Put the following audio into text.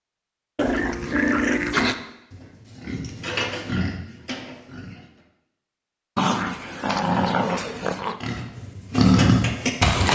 (no speech)